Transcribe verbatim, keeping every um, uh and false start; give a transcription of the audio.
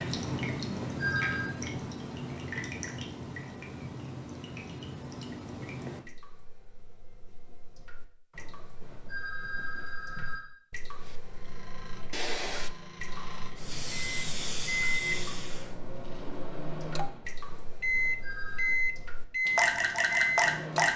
(no speech)